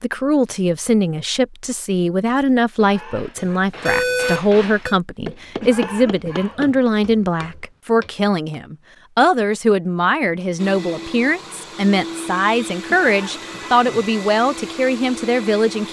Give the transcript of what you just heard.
The cruelty of sending a ship to sea without enough lifeboats and life rafts to hold her company is exhibited and underlined in black. For killing him, others who admired his noble appearance, immense size, and courage thought it would be well to carry him to their village and